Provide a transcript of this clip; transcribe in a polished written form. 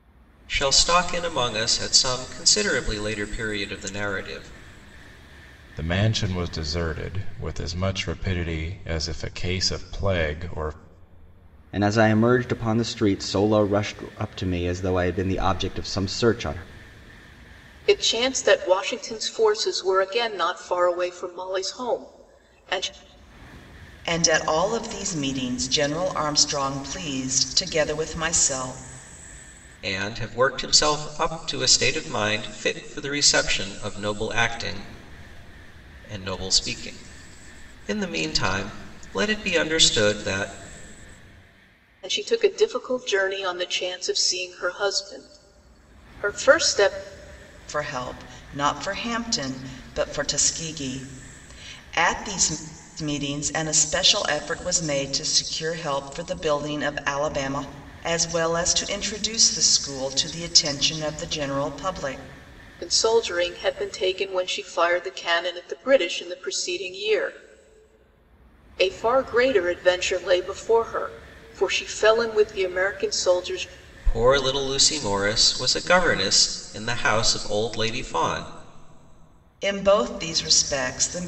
shall stalk in among us at some considerably later period of the narrative. The mansion was deserted with as much rapidity as if a case of plague or... And as I emerged upon the street, Sola rushed up to me as though I had been the object of some search on her. It chanced that Washington's forces were again not far away from Molly's home, and at all of these meetings General Armstrong pleased, together with myself, and have worked himself up to a state of mind fit for the reception of noble acting and noble speaking. In the meantime, let it be understood that... And she took a difficult journey on the chance of seeing her husband. Her first step... for help, not for Hampton, but for Tuskegee. At these meetings, a special effort was made to secure help for the building of Alabama, as well as to introduce the school to the attention of the general public. And soldiering had been taken when she fired the cannon at the British in the preceding year. A far greater adventure lay before her, for she fell in with the American soldiers. Poor little Lucy Morris was a governess in the house of old Lady Fawn. In both these respects, the